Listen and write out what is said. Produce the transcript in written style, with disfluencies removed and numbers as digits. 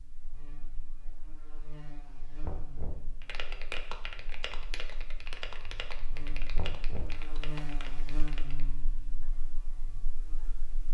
(no speech)